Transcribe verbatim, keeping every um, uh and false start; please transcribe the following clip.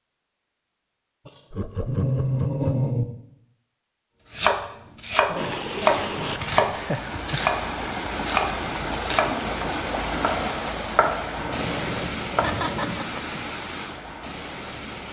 (no speech)